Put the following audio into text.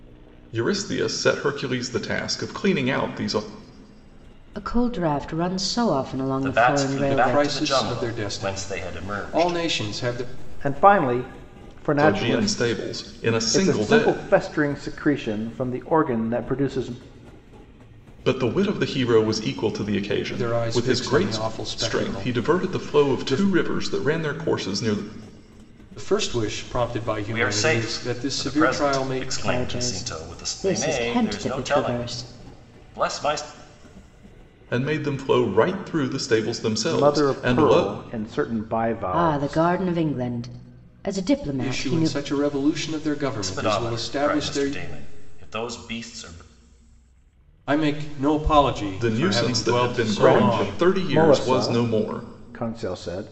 Eurystheus set Hercules the task of cleaning out these... A cold draft runs so often along the foreign railway. Crisis of their destiny. Whence they had emerged. All nations have the... And finally, for naturalists, stables, in a single day. It's a simple festering secretion from the organ that produces... But the wit of the hero was equal to the occasion. With his great strength, he diverted the flow of two rivers that ran their courses near the... The first wish prompted by humanity is that this severe trial may... exclaimed Jacinto with a sneer. This is tentatively traversed. Bless my... And made them flow right through the stables themselves. Mother of pearl and certain bivalves. Ah, the Garden of England. As a diplomat, issuing such a revolution of their government as will establish their... If those beasts are... I make no apology. The nuisance that had been growing for 30 years was no more, Conseil said.